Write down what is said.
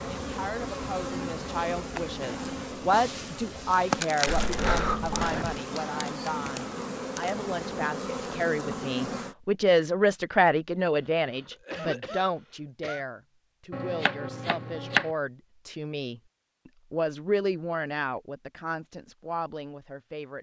I'm tired of opposing this child's wishes. What do I care what becomes of my money when I'm gone? I have a lunch basket to carry with me, which is aristocratic and no advantage, but don't you dare to will your selfish hoard to me. Was really worn out with the constant squabbling with her favorite